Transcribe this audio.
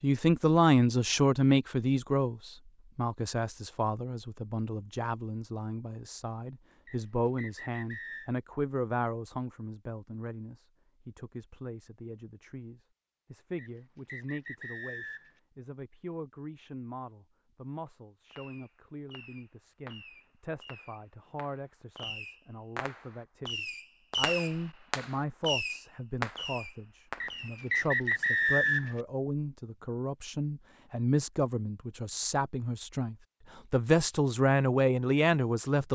"Do you think the lions are sure to make for these groves?" Malchus asked his father, as with a bundle of javelins lying by his side, his bow in his hand, and a quiver of arrows hung from his belt in readiness, he took his place at the edge of the trees. His figure, which is naked to the waist, is of a pure Grecian model. The muscles, showing up clearly beneath the skin, testify to hard exercise and a life of activity. I own that my thoughts have been of Carthage, and of the troubles that threaten her owing to the corruption and misgovernment which are sapping her strength. The Vestals ran away, and Leander was left